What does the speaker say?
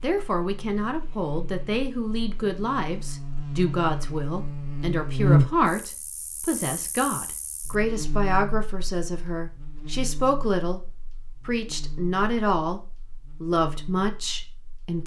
Therefore, we cannot uphold that they who lead good lives, do God's will, and are pure of heart, possess God. Greatest biographer says of her, she spoke little, preached not at all, loved much, and